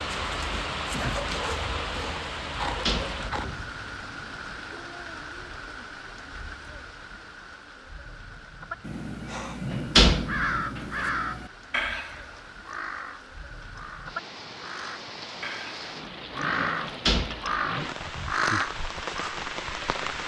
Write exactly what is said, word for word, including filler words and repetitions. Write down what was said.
(no speech)